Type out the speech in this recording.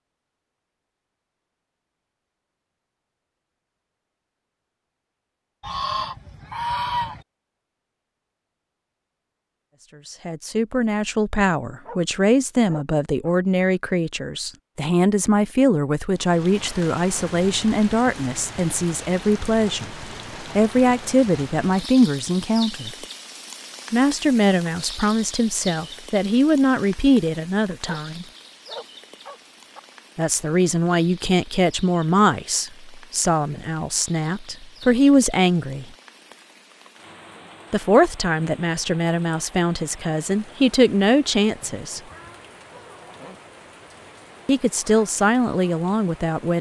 Ancestors had supernatural power, which raised them above the ordinary creatures. The hand is my feeler with which I reach through isolation and darkness and seize every pleasure, every activity that my fingers encounter. Master Meadowmouse promised himself that he would not repeat it another time. That's the reason why you can't catch more mice, Solomon Owl snapped, for he was angry. The fourth time that Master Meadowmouse found his cousin, he took no chances. He could steal silently along without wetting